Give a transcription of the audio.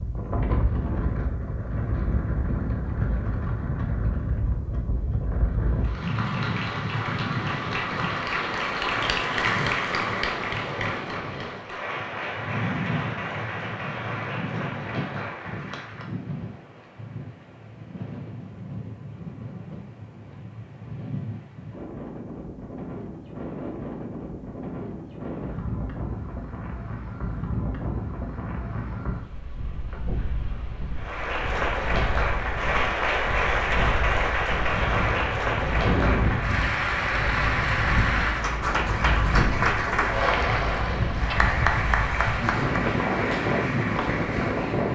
(no speech)